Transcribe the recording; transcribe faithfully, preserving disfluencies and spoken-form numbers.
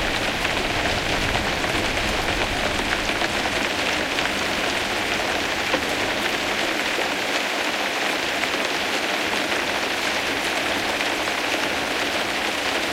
(no speech)